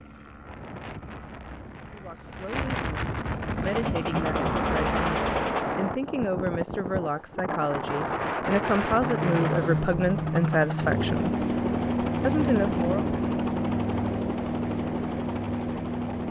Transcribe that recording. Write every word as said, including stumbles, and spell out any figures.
He walked slowly home, meditating on his depression, and thinking over Mister Verloc's psychology in a composite mood of repugnance and satisfaction. Hasn't enough moral...